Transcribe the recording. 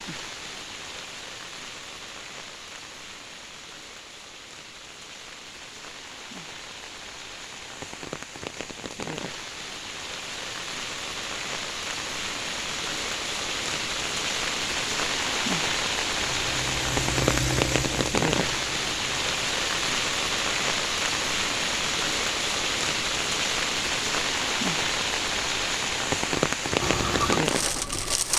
(no speech)